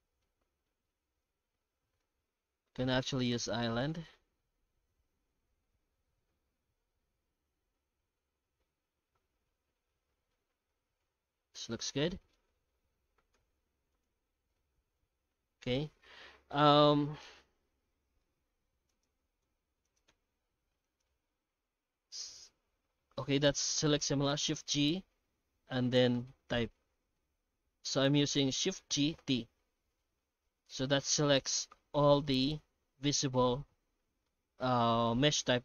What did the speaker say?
Can actually use island. This looks good. Okay. Okay, that's select similar, Shift G, and then type. So I'm using Shift G, T. So that selects all the visible mesh type